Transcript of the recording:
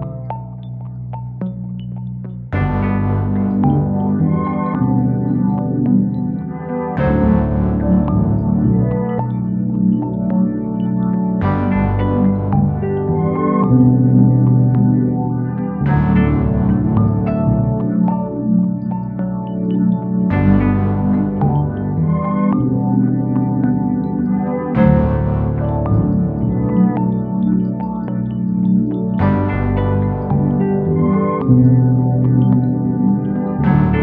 (no speech)